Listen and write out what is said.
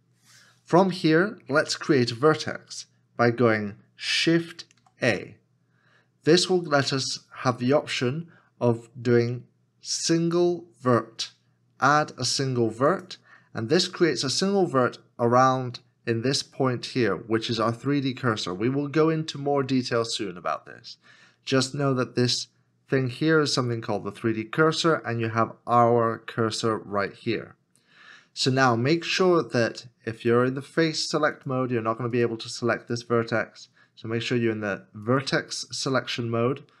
From here, let's create a vertex by going Shift A. This will let us have the option of doing single vert. Add a single vert, and this creates a single vert around in this point here, which is our 3D cursor. We will go into more detail soon about this. Just know that this thing here is something called the 3D cursor, and you have our cursor right here. So now make sure that if you're in the face select mode, you're not going to be able to select this vertex. So make sure you're in the vertex selection mode,